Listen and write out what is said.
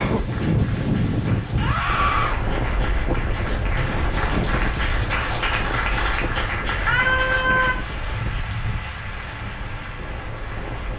(no speech)